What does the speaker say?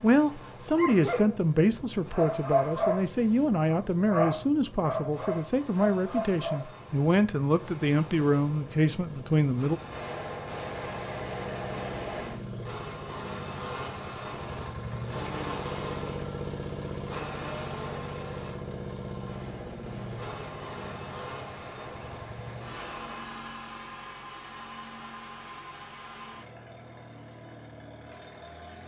Well, somebody has sent them baseless reports about us, and they say you and I ought to marry as soon as possible for the sake of my reputation. They went and looked at the empty room, the casement between the middle.